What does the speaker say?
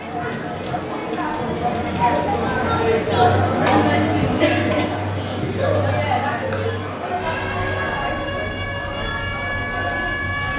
(no speech)